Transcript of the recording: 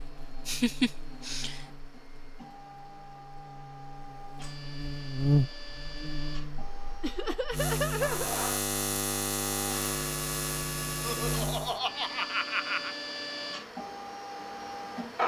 (no speech)